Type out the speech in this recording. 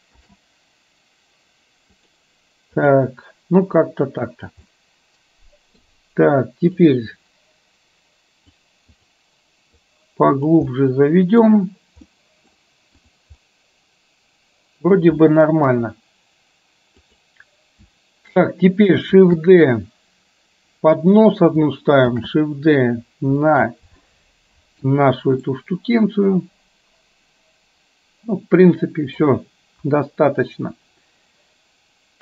Так, ну как-то так-то. Так, теперь поглубже заведем. Вроде бы нормально. Так, теперь Shift-D. Под нос одну ставим. Shift-D на нашу эту штукенцию. Ну, в принципе, все достаточно.